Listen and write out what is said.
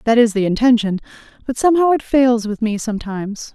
That is the intention, but somehow it fails with me sometimes.